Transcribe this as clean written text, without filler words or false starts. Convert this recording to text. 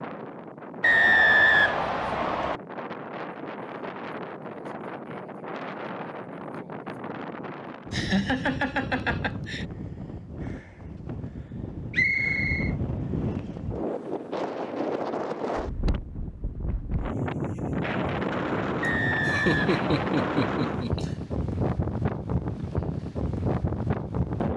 (no speech)